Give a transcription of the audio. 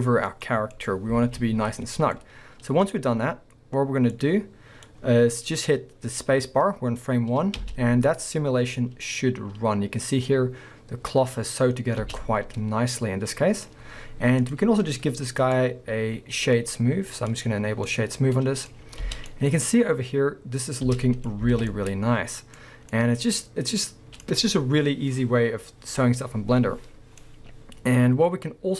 over our character. We want it to be nice and snug. So once we've done that, what we're going to do is just hit the space bar. We're in frame 1, and that simulation should run. You can see here the cloth is sewed together quite nicely in this case. And we can also just give this guy a shade smooth. So I'm just going to enable shade smooth on this. And you can see over here, this is looking really, really nice. And it's just a really easy way of sewing stuff in Blender. And what we can also